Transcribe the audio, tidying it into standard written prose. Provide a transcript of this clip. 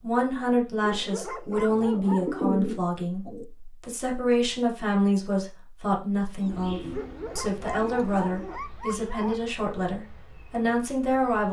100 lashes would only be a common flogging. The separation of families was thought nothing of, so if the elder brother, he appended a short letter announcing their arrival